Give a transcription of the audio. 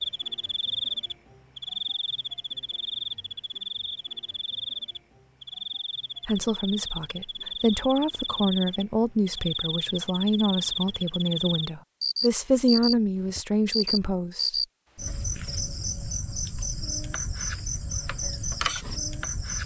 pencil from his pocket, then tore off the corner of an old newspaper which was lying on a small table near the window. This physiognomy was strangely composed.